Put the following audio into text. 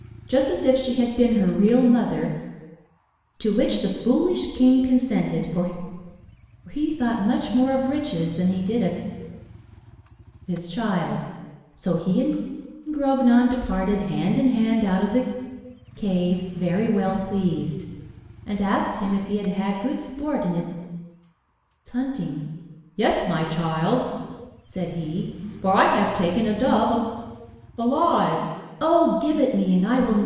just as if she had been her real mother, to which the foolish king consented, for he thought much more of riches than he did of his child. So he and Grognon departed hand in hand out of the cave, very well pleased, and asked him if he had had good sport in his hunting. "Yes, my child," said he, "for I have taken a dove alive." "Oh, give it me, and I will